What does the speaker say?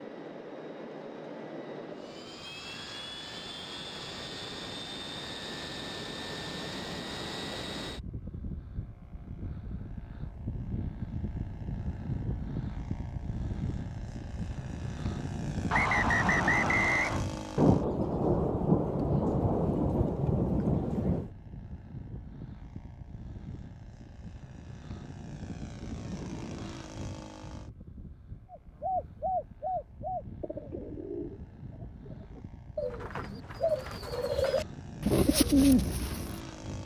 (no speech)